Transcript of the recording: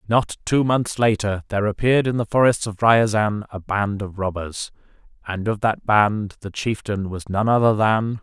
Not 2 months later, there appeared in the forests of Ryazan a band of robbers, and of that band the chieftain was none other than